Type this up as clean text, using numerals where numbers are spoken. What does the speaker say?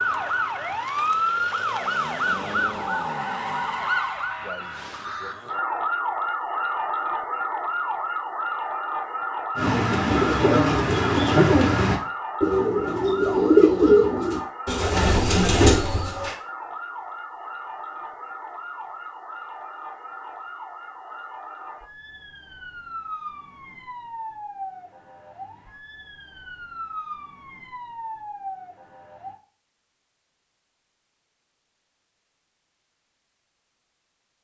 (no speech)